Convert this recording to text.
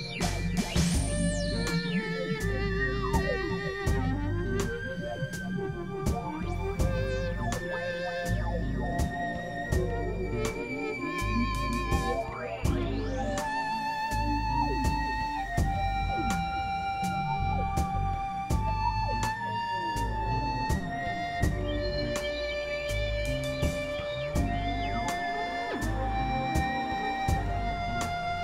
(no speech)